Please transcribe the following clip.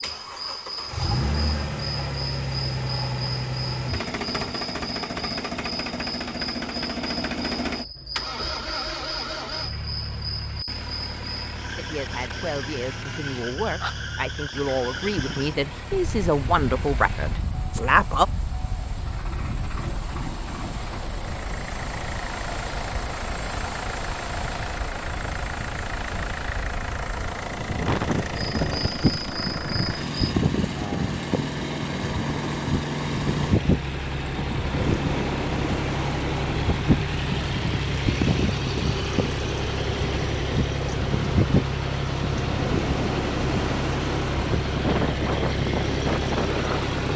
If he has had 12 years continual work, I think you'll all agree with me that his is a wonderful record. Flapper?